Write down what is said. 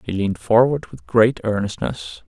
He leaned forward with great earnestness.